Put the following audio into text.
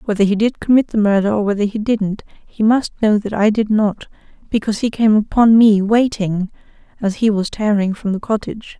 Whether he did commit the murder or whether he didn't, he must know that I did not, because he came upon me waiting as he was tearing from the cottage.